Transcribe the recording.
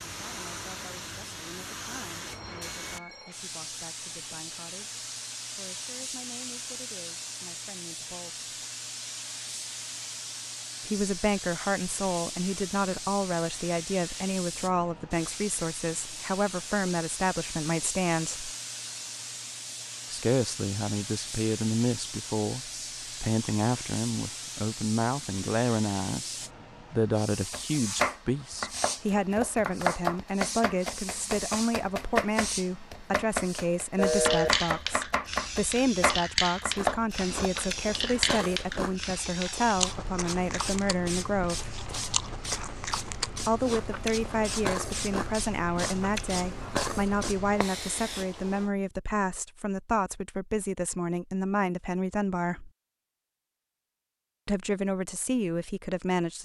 thought that was frustrating at the time. I later thought as he walked back to Goodbine Cottage, for as sure as my name is what it is, my friend needs both. He was a banker, heart and soul, and he did not at all relish the idea of any withdrawal of the bank's resources, however firm that establishment might stand. Scarcely had he disappeared in the mist before, panting after him with open mouth and glaring eyes, there darted a huge beast. He had no servant with him, and his luggage consisted only of a portmanteau, a dressing case, and a dispatch box. The same dispatch box whose contents he had so carefully studied at the Winchester Hotel upon the night of the murder in the Grove. All the width of 35 years between the present hour and that day might not be wide enough to separate the memory of the past from the thoughts which were busy this morning in the mind of Henry Dunbar. He would have driven over to see you if he could have managed